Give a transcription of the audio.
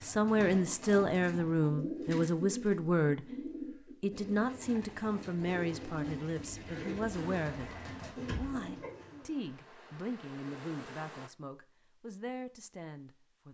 Somewhere in the still air of the room there was a whispered word. It did not seem to come from Mary's parted lips, but he was aware of it. Why? Teague, blinking in the blue tobacco smoke, was there to stand for